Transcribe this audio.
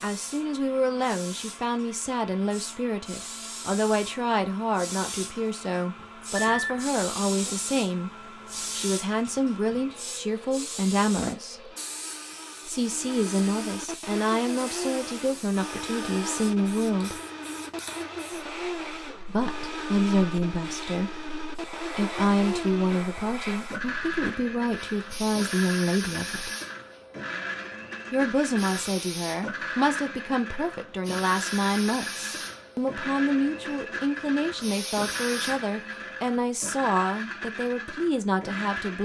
As soon as we were alone, she found me sad and low-spirited, although I tried hard not to appear so. But as for her, always the same. She was handsome, brilliant, cheerful, and amorous. CC is a novice, and I am not sorry to give her an opportunity of seeing the world. But, observed the ambassador, if I am to be one of the party, I think it would be right to apprise the young lady of it. Your bosom, I say to her, must have become perfect during the last 9 months. Upon the mutual inclination they felt for each other, and I saw that they were pleased not to have to